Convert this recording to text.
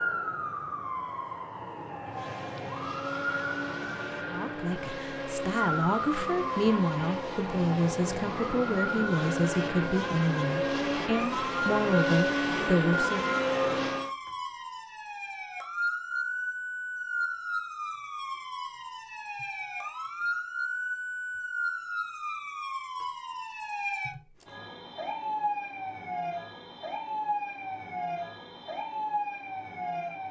Like stylographer. Meanwhile, the boy was as comfortable where he was as he could be anywhere, and, moreover, there were some...